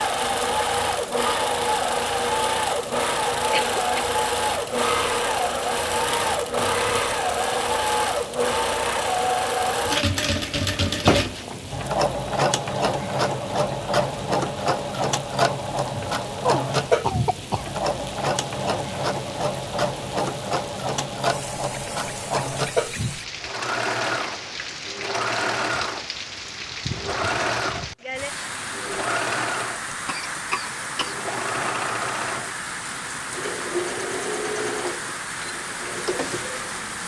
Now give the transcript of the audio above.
(no speech)